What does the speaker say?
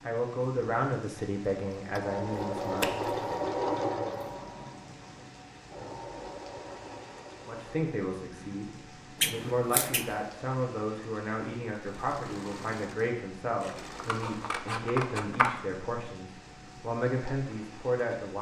I will go the round of the city begging as I move my. Much think they will succeed. It is more likely that some of those who are now eating at their property will find a grave themselves, and gave them each their portions, while Megapenthes poured out the wine.